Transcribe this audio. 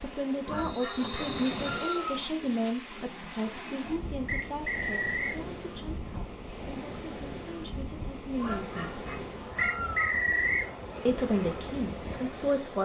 open the door or complete Mrs. Oliver Schuldeman, but scrapes the woolsey and goodvice cake, draws the jump cup, and looks at her strange visitors in amazement. It opened the king, and saw it was